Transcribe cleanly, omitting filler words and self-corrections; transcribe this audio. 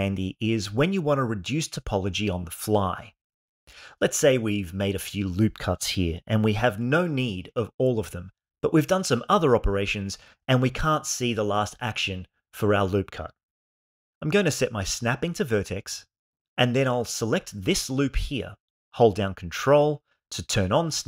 handy is when you want to reduce topology on the fly. Let's say we've made a few loop cuts here and we have no need of all of them, but we've done some other operations and we can't see the last action for our loop cut. I'm going to set my snapping to vertex, and then I'll select this loop here, hold down Control to turn on snap.